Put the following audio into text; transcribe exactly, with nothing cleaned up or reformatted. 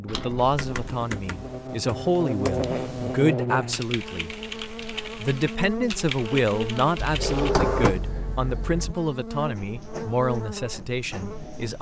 with the laws of autonomy is a holy will, good absolutely. The dependence of a will not absolutely good on the principle of autonomy, moral necessitation, is